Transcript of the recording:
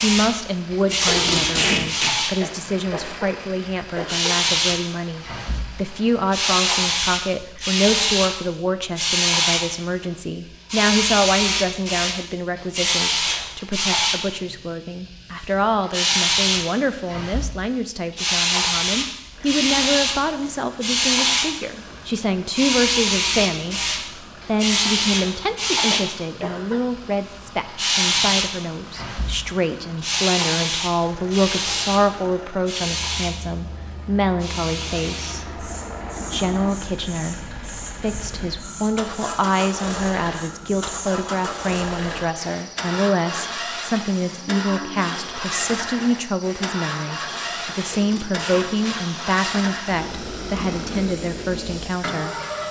He must and would find another way, but his decision was frightfully hampered by lack of ready money. The few odd francs in his pocket were no store for the war chest demanded by this emergency. Now he saw why his dressing gown had been requisitioned to protect a butcher's clothing. After all, there's nothing wonderful in this. Lanyard's type was not uncommon. He would never have thought of himself a distinguished figure. She sang 2 verses of Sammy. Then she became intensely interested in a little red speck on the side of her nose. Straight and slender and tall, with a look of sorrowful reproach on his handsome, melancholy face. General Kitchener fixed his wonderful eyes on her out of his gilt photograph frame on the dresser. Nonetheless, something in its evil cast persistently troubled his memory, with the same provoking and baffling effect that had attended their first encounter.